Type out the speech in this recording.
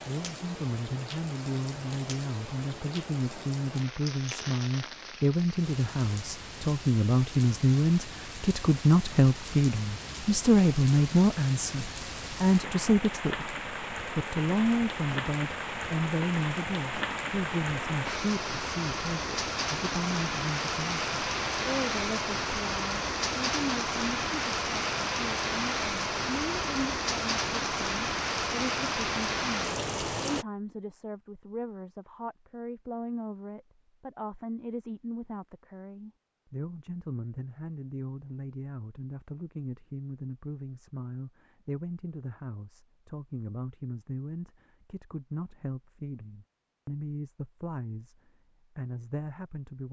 All gentlemen can handle the old lady out, and after giving the king an approving smile, they went into the house, talking about him as they went. Kit could not help feeling. Mr. Abel made no answer, and, to say the truth, kept a long way from the bed and very near the door, he bringing some sweet tea closer, as if I might drink it also. "There's a little fly, I don't know from the pretty spots of heat on your eyes, among the brindle flowers they sing. It is the pigeon's dinner. Sometimes it is served with rivers of hot curry flowing over it, but often it is eaten without the curry." The old gentleman then handed the old lady out, and after looking at him with an approving smile, they went into the house, talking about him as they went. Kit could not help feeling. Enemy is the flies, and as there happened to be